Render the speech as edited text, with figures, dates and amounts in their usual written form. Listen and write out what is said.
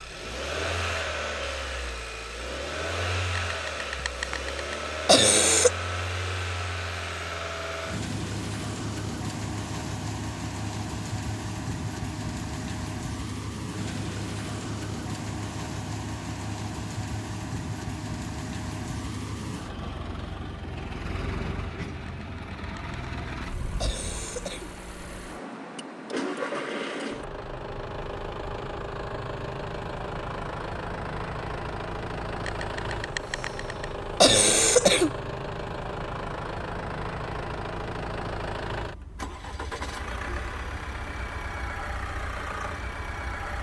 (no speech)